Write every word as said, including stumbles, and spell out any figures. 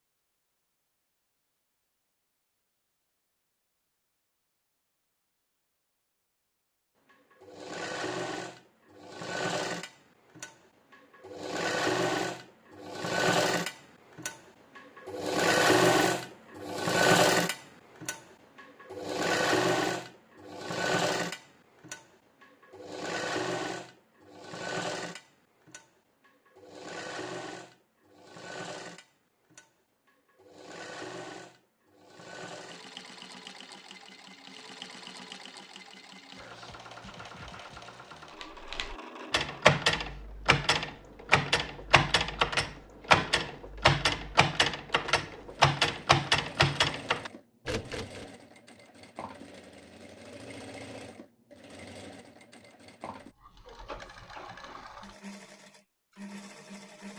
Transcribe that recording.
(no speech)